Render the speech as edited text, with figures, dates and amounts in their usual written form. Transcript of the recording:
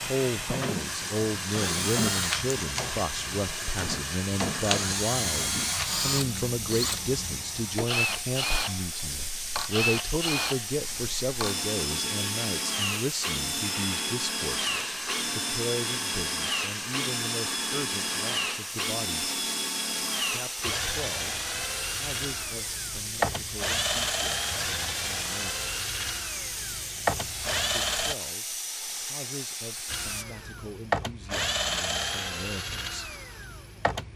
Whole families, old men, women, and children, cross rough passes and untrodden wilds, coming from a great distance to join a camp meeting, where they totally forget for several days and nights in listening to these discourses, the cares of business, and even the most urgent wants of the body. Chapter 12, Causes of Symmetrical Causes of fanatical enthusiasm in some Americans.